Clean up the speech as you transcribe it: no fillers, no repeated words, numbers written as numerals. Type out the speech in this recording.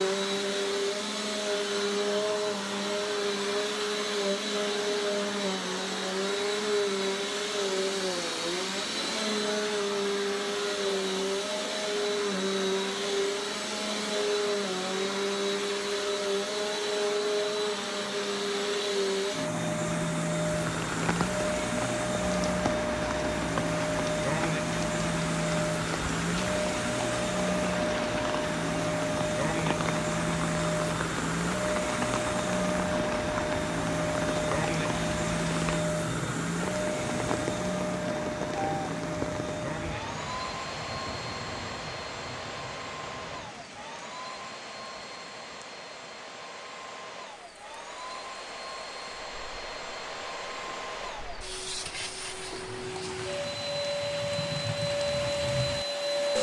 (no speech)